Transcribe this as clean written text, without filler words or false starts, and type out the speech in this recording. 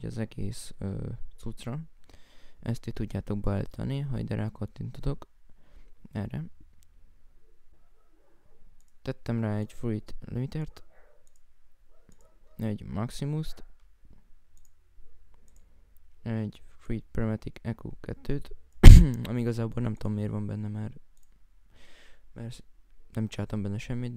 az egész cuccra. Ezt így tudjátok beállítani, ha ide rákattintotok erre. Tettem rá egy fruit limitert, egy maximust, egy fruit pragmatic echo 2-t, ami igazából nem tudom miért van benne, mert nem csináltam benne semmit.